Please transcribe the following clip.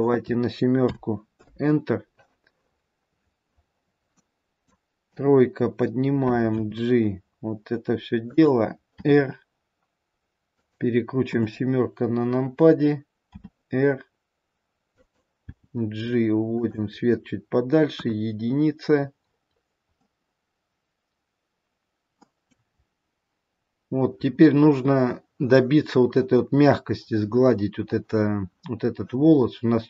Давайте на семерку. Enter. Тройка. Поднимаем G. Вот это все дело. R. Перекручиваем семерка на нампаде. R. G. Уводим свет чуть подальше. Единица. Вот теперь нужно добиться вот этой вот мягкости, сгладить вот этот волос. У нас